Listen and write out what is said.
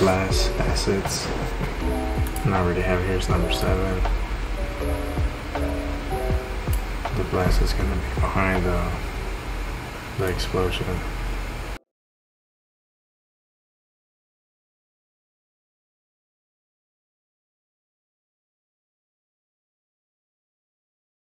Last assets. And I already have here is number 7. The blast is going to be behind the explosion.